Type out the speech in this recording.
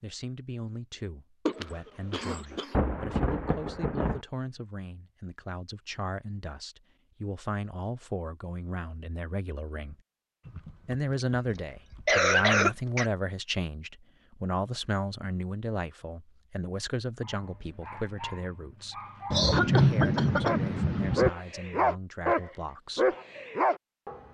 There seem to be only two, the wet and the dry. But if you look closely below the torrents of rain and the clouds of char and dust, you will find all four going round in their regular ring. Then there is another day, to the eye nothing whatever has changed, when all the smells are new and delightful, and the whiskers of the jungle people quiver to their roots. Winter hair comes away from their sides in long, draggled locks.